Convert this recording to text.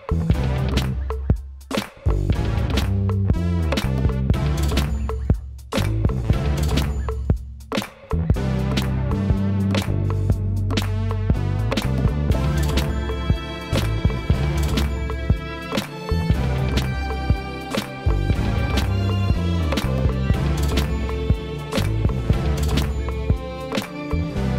(no speech)